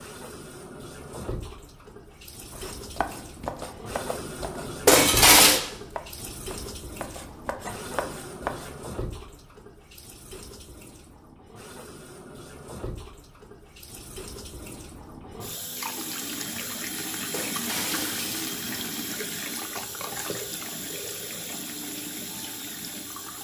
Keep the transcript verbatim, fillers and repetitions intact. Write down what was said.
(no speech)